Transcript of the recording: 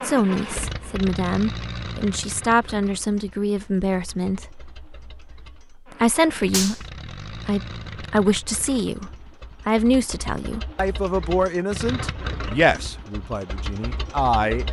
"So, niece," said Madame, and she stopped under some degree of embarrassment. "I sent for you. I wish to see you. I have news to tell you." "Life of a poor innocent?" "Yes," replied the genie. "I